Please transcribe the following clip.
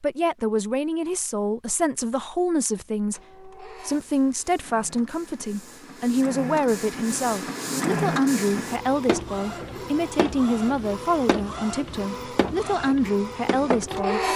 But yet there was reigning in his soul a sense of the wholeness of things, something steadfast and comforting, and he was aware of it himself. Little Andrew, her eldest boy, imitating his mother, followed her on tiptoe. Little Andrew, her eldest boy,